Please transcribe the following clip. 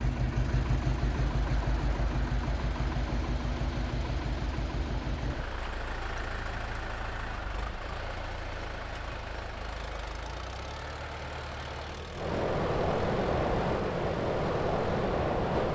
(no speech)